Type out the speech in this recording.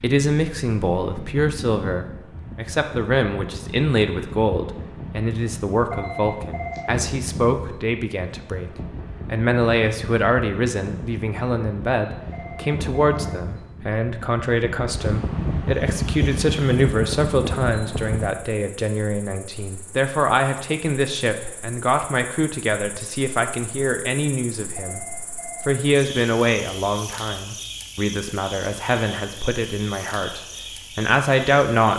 It is a mixing bowl of pure silver, except the rim, which is inlaid with gold, and it is the work of Vulcan. As he spoke, day began to break, and Menelaus, who had already risen, leaving Helen in bed, came towards them, and, contrary to custom, had executed such a maneuver several times during that day of January 19. Therefore I have taken this ship, and got my crew together to see if I can hear any news of him, for he has been away a long time. Read this matter as heaven has put it in my heart, and as I doubt not